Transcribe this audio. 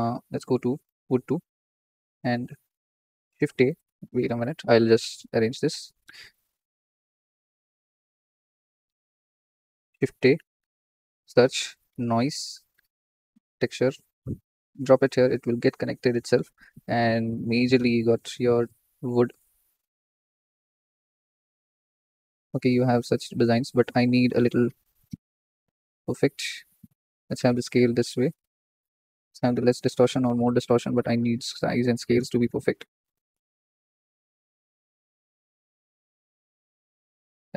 let's go to wood 2 and shift A. Wait a minute, I'll just arrange this. Shift A, search, noise, texture, drop it here, it will get connected itself, and majorly you got your wood. Okay, you have such designs, but I need a little perfect. Let's have the scale this way. Let's have the less distortion or more distortion, but I need size and scales to be perfect.